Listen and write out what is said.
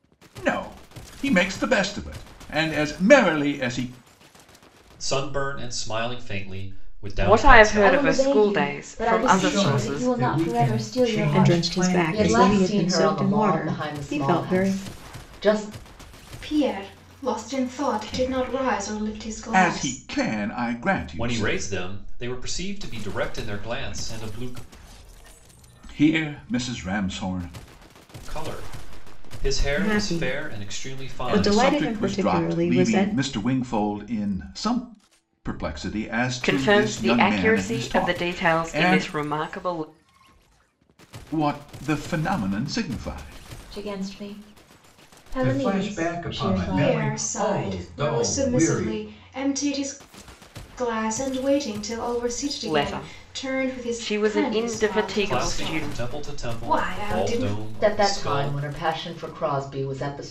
No, he makes the best of it, and as merrily as he... Sunburnt and smiling faintly, what I have heard of her school days from other sources, and drenched his back as though he had been soaked in water, he felt very... Pierre, lost in thought, did not rise or lift his glass. As he can, I grant you. When he raised them, they were perceived to be direct in their glance and of blue... Here, Mrs. Ramshorn. Color. His hair was fair and extremely fine. What delighted him particularly was that Mr. Wingfold in some perplexity as to confirms the accuracy of the details in this remarkable... What the phenomenon signified. Against me. The flashback upon my memory. Sighed, rose submissively, emptied his glass, and waiting till all were seated again, turned with his... She was an indefatigable student. Temple to temple, why, I didn't... At that time, when her passion for Crosby was at the